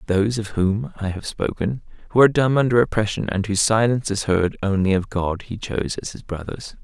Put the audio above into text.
those of whom I have spoken, who are dumb under oppression, and whose silence is heard only of God he chose as his brothers.